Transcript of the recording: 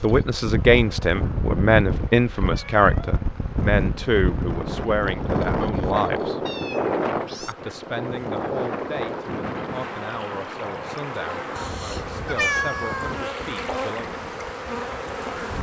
The witnesses against him were men of infamous character, men, too, who were swearing for their own lives. After spending the whole day to within half an hour or so of sundown, I was still several hundred feet below them.